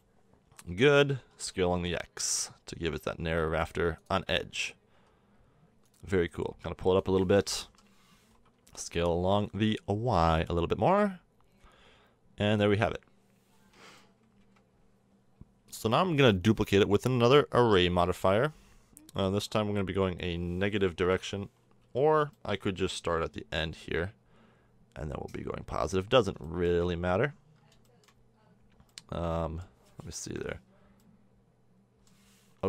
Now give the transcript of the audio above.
Good. Scale on the X to give it that narrow rafter on edge. Very cool. Kind of pull it up a little bit. Scale along the Y a little bit more. And there we have it. So now I'm going to duplicate it with another array modifier. This time we're going to be going a negative direction. Or I could just start at the end here. And then we'll be going positive. Doesn't really matter. Let me see there.